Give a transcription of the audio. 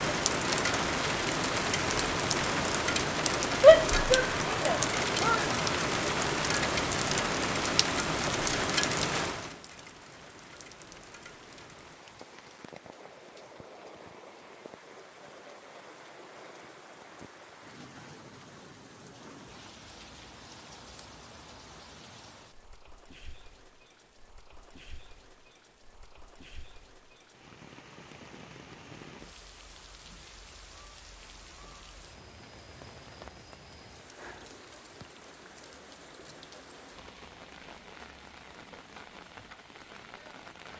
(no speech)